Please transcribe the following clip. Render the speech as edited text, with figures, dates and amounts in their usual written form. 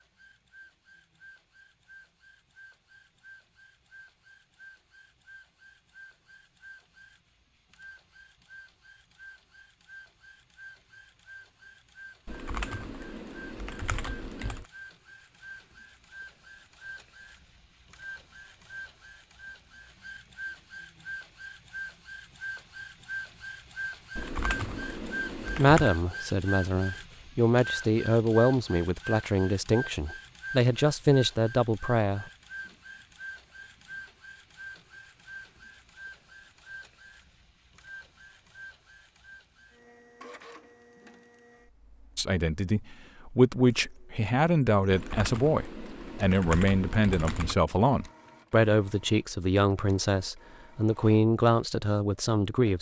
"Madam," said Mazarin, "your majesty overwhelms me with flattering distinction." They had just finished their double prayer. Identity, with which he had endowed it as a boy, and it remained dependent on himself alone, spread over the cheeks of the young princess, and the queen glanced at her with some degree of